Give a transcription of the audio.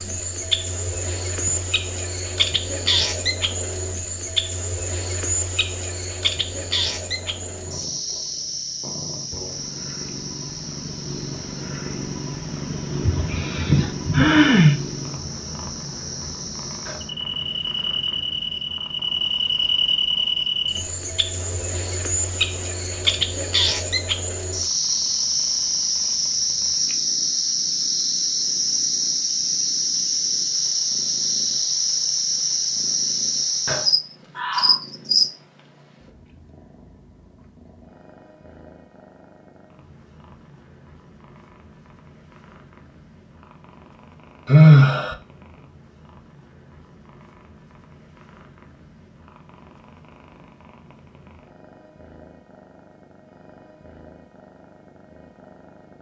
(no speech)